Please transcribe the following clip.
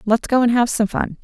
Let's go and have some fun.